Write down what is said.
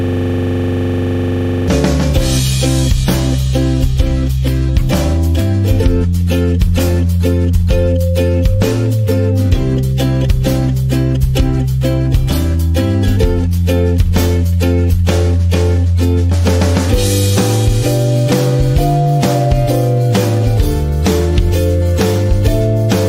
(no speech)